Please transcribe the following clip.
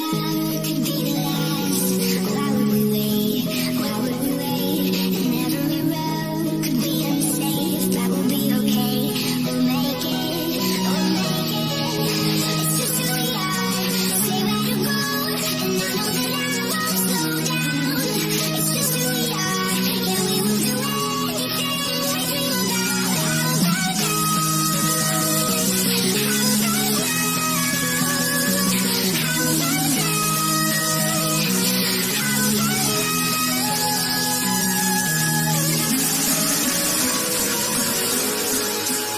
(no speech)